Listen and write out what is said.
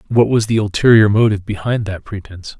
What was the ulterior motive behind that pretense?